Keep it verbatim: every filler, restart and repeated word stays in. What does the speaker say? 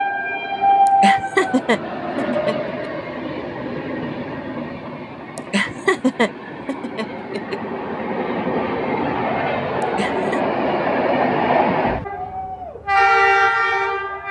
(no speech)